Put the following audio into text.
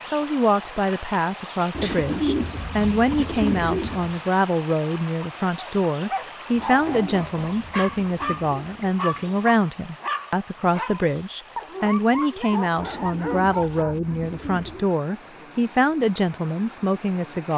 So he walked by the path across the bridge, and when he came out on the gravel road near the front door, he found a gentleman smoking a cigar and looking around him. Across the bridge, and when he came out on the gravel road near the front door, he found a gentleman smoking a cigar.